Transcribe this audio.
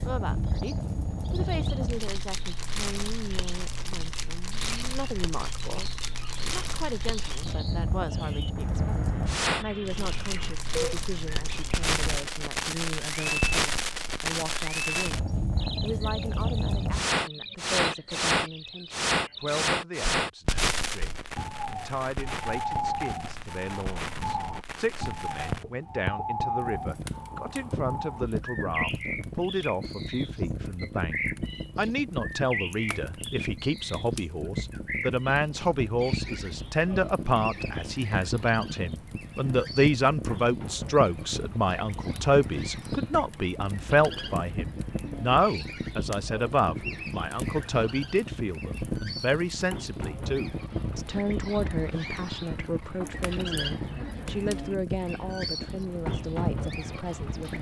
I'm about 30, with a face that is neither exactly plain nor handsome. Nothing remarkable. Not quite a gentleman, but that was hardly to be expected. Maggie was not conscious of the decision as she turned away from that blue, averted face and walked out of the room. It was like an automatic action that proposed a forgotten intention. 12 of the Arabs now drink and tied inflated skins to their loins. 6 of the men went down into the river, got in front of the little raft, pulled it off a few feet from the bank. I need not tell the reader, if he keeps a hobby horse, that a man's hobby horse is as tender a part as he has about him, and that these unprovoked strokes at my Uncle Toby's could not be unfelt by him. No, as I said above, my Uncle Toby did feel them, and very sensibly too. He turned toward her in passionate, reproachful misery. She lived through again all the tremulous delights of his presence with her.